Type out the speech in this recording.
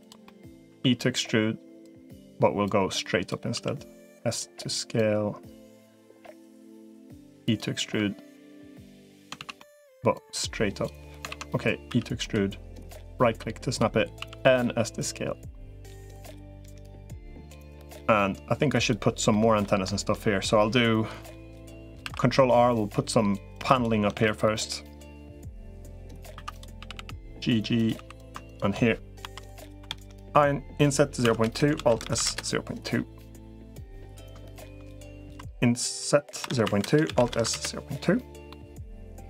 E to extrude, but we'll go straight up instead. S to scale, E to extrude, but straight up. Okay, E to extrude, right click to snap it, and S to scale. And I think I should put some more antennas and stuff here. So I'll do Control R, we'll put some paneling up here first. GG, and here. Inset to 0.2, Alt S 0.2. Inset 0.2, Alt S 0.2.